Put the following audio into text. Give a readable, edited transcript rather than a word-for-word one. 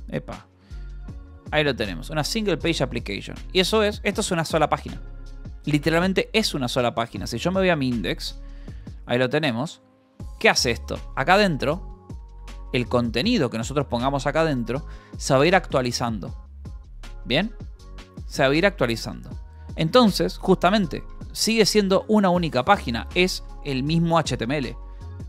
Epa. Ahí lo tenemos, una single page application. Y esto es una sola página. Literalmente es una sola página. Si yo me voy a mi index, ahí lo tenemos. ¿Qué hace esto? Acá adentro, el contenido que nosotros pongamos acá adentro se va a ir actualizando. ¿Bien? Se va a ir actualizando. Entonces, justamente, sigue siendo una única página. Es el mismo HTML.